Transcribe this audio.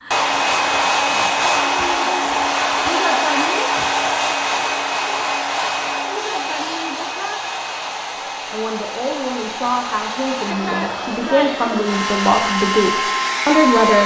And when the old woman saw how handsome he was, she began tumbling with the lock of the gate. She wondered whether